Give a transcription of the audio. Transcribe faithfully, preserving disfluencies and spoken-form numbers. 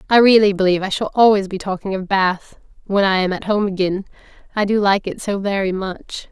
I really believe I shall always be talking of Bath when I am at home again. I do like it so very much.